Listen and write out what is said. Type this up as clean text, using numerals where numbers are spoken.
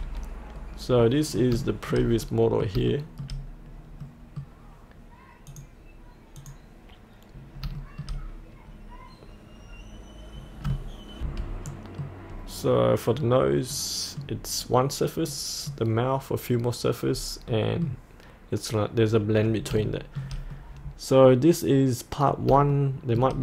So this is the previous model here. So for the nose, it's one surface, the mouth a few more surface, and there's a blend between that. So this is part 1. There might